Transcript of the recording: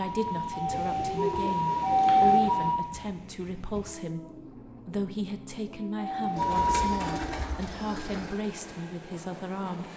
I did not interrupt him again, or even attempt to repulse him, though he had taken my hand once more and half embraced me with his other arm.